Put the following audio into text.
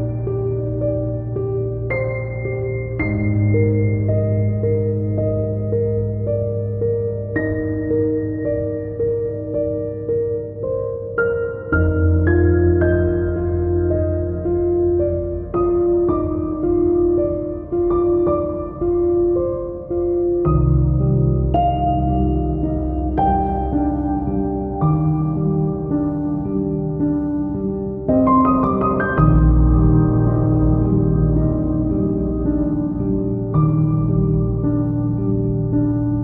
(no speech)